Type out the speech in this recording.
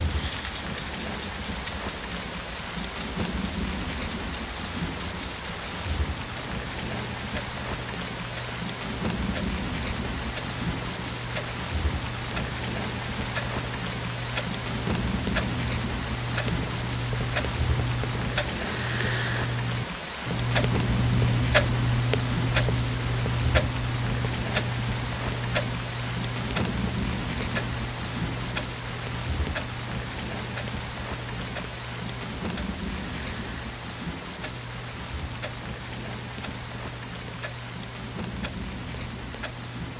(no speech)